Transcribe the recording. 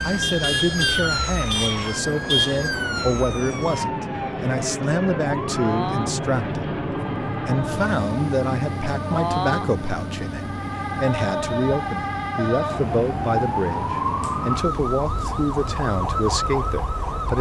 I said I didn't care a hang whether the soap was in or whether it wasn't, and I slammed the bag to and strapped it, and found that I had packed my tobacco pouch in it and had to reopen it. We left the boat by the bridge and took a walk through the town to escape it.